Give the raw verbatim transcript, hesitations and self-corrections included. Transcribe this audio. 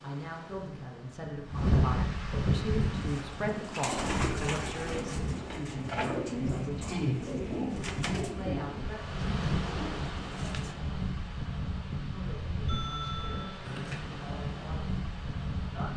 I now fill the kettle and set it upon the fire. Proceed to spread the cloth as a luxurious institution by which any lay out